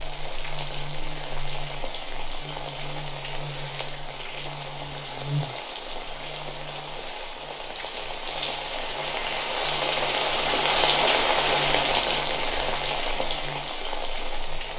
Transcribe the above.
(no speech)